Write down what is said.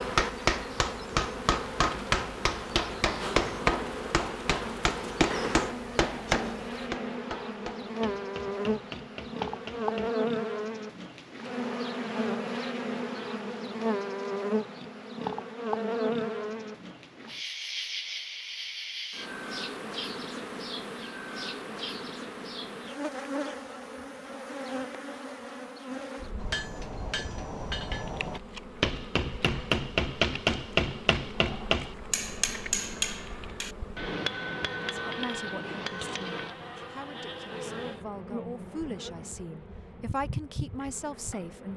Vulgar or foolish I seem, if I can keep myself safe and